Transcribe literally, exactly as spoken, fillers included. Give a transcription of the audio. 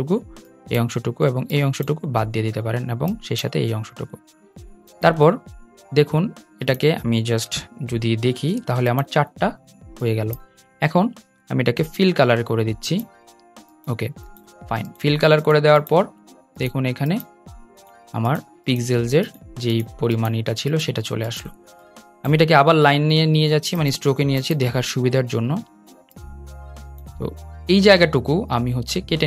টুকু এই অংশটুকু এবং এই অংশটুকু বাদ দিয়ে দিতে পারেন এবং সেই সাথে এই অংশটুকু। তারপর দেখুন এটাকে আমি জাস্ট যদি দেখি তাহলে আমার চারটা হয়ে গেল। এখন আমি এটাকে ফিল কালার করে দিচ্ছি। ওকে ফাইন, ফিল কালার করে দেওয়ার পর দেখুন এখানে আমার পিক্সেলসের যেই পরিমাণ এটা ছিল সেটা চলে আসলো। আমি এটাকে আবার লাইন নিয়ে নিয়ে যাচ্ছি, মানে স্ট্রোকে নিয়েছি দেখার সুবিধার জন্য। তো এই জায়গাটুকু আমি হচ্ছে কেটে